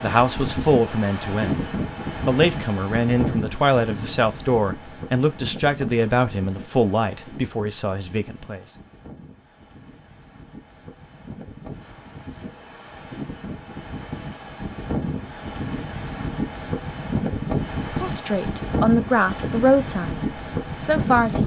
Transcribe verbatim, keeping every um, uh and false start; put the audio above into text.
The house was full from end to end. A latecomer ran in from the twilight of the south door and looked distractedly about him in the full light before he saw his vacant place. Prostrate on the grass at the roadside, so far as he